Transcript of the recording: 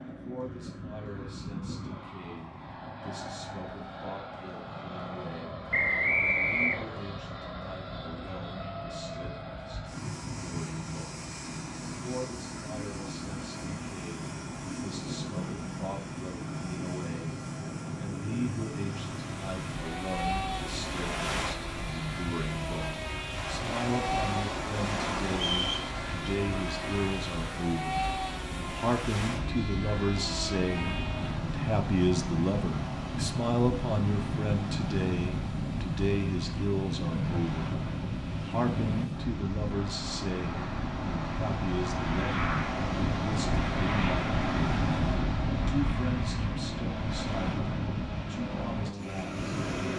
For this utter sense decay, this spoken thought will come away, and we will age tonight alone the steadfast for this utter sense decay, this spoken thought will come away, and we will age tonight alone the steadfast enduring thought. Smile upon your friend today his ills are over. Hearken to the lover's saying, happy is the lover. Smile upon your friend today his ills are over. Hearken to the lover's saying, happy is the lover, who is the two friends keep stone silent, two honest lads.